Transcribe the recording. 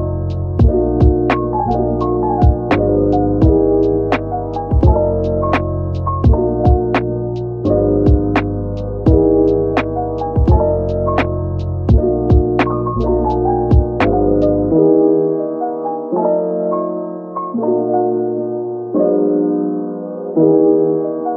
(no speech)